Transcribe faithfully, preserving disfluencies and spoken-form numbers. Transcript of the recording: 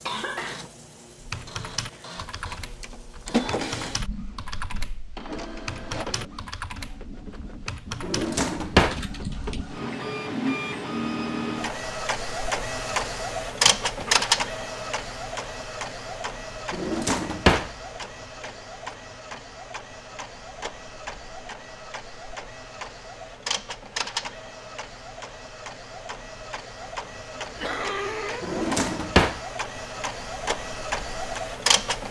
(no speech)